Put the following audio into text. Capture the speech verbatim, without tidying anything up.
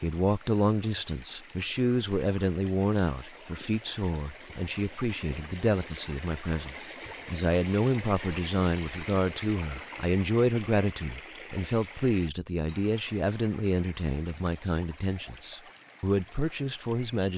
He had walked a long distance. Her shoes were evidently worn out, her feet sore, and she appreciated the delicacy of my presence. As I had no improper design with regard to her, I enjoyed her gratitude, and felt pleased at the idea she evidently entertained of my kind attentions. Who had purchased for His Majesty